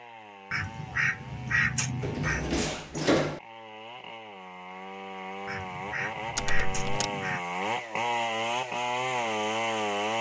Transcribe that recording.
(no speech)